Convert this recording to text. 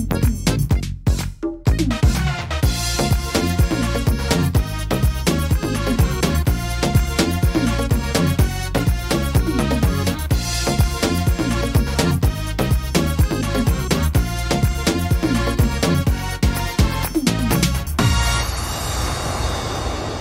(no speech)